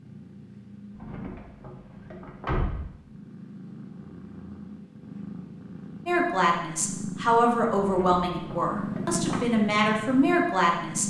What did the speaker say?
Mere gladness, however overwhelming it were, must have been a matter for mere gladness.